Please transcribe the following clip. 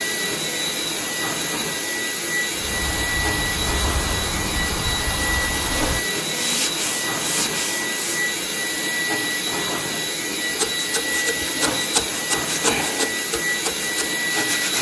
(no speech)